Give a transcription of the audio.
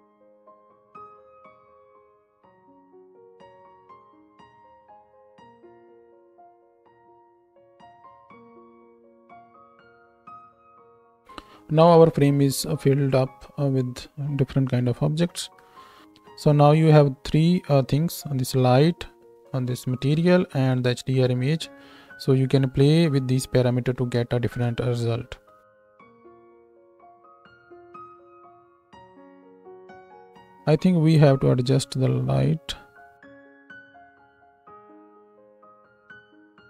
Now our frame is filled up with different kind of objects. So now you have three things: this light, this material, and the HDR image. So you can play with these parameters to get a different result. I think we have to adjust the light.